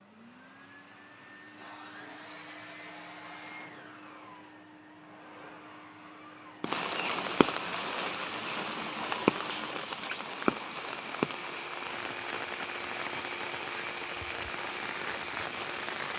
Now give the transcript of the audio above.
(no speech)